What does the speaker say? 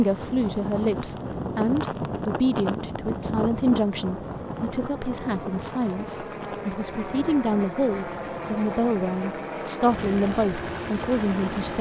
finger flew to her lips, and, obedient to its silent injunction, he took up his hat in silence, and was proceeding down the hall when the bell rang, startling them both and causing him to stare.